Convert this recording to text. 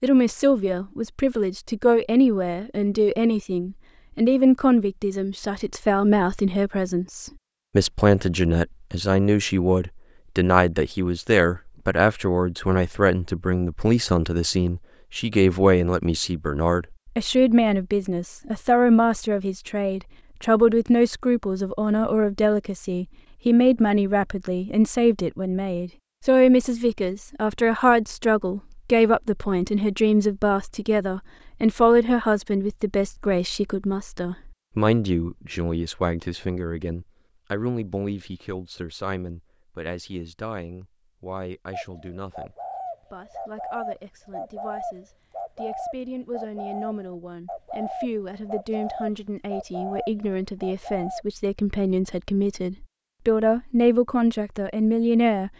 Little Miss Sylvia was privileged to go anywhere and do anything, and even convictism shut its foul mouth in her presence. Miss Plantagenet, as I knew she would, denied that he was there, but afterwards, when I threatened to bring the police onto the scene, she gave way and let me see Bernard. A shrewd man of business, a thorough master of his trade, troubled with no scruples of honour or of delicacy, he made money rapidly and saved it when made. So Mrs. Vickers, after a hard struggle, gave up the Point and her dreams of Bath together, and followed her husband with the best grace she could muster. Mind you, Julius wagged his finger again, I really believe he killed Sir Simon, but as he is dying, why, I shall do nothing. But, like other excellent devices, the expedient was only a nominal one, and few out of the doomed 180 were ignorant of the offence which their companions had committed. Builder, naval contractor, and millionaire,